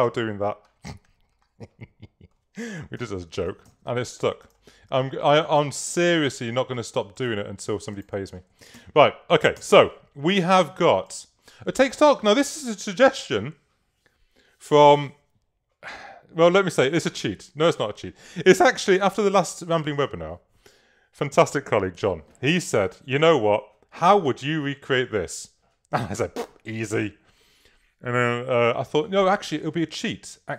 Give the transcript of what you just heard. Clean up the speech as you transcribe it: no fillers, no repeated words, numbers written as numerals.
While doing that. We did it as a joke, and it stuck. I'm seriously not going to stop doing it until somebody pays me. Right, okay, so we have got a Take Stock. Now, this is a suggestion from... Well, let me say, it's a cheat. No, it's not a cheat. It's actually, after the last Rambling webinar, fantastic colleague, John, he said, you know what? How would you recreate this? And I said, easy. And then I thought, no, actually, it'll be a cheat.